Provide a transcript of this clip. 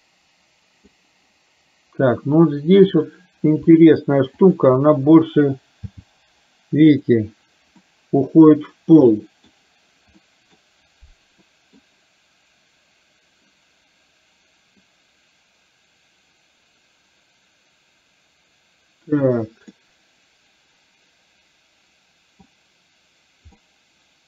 Так, ну вот здесь вот интересная штука, она больше, видите, уходит в пол. Так.